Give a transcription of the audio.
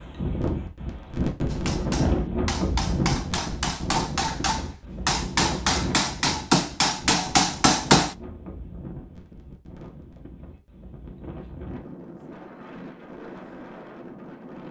(no speech)